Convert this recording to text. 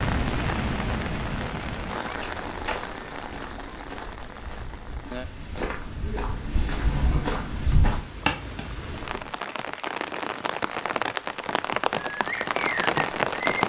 Ouais.